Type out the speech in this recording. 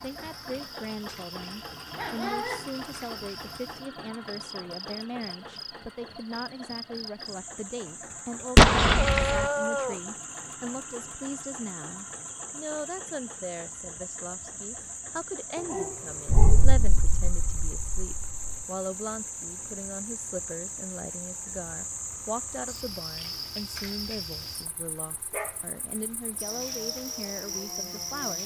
They had great-grandchildren, and they were soon to celebrate the 50th anniversary of their marriage, but they could not exactly recollect the date, and old Grandpa sat in the tree and looked as pleased as now. "No, that's unfair," said Veslovsky. "How could anyone come in?" Levin pretended to be asleep, while Oblonsky, putting on his slippers and lighting a cigar, walked out of the barn, and soon their voices were lost. And in her yellow waving hair a wreath of the flowers,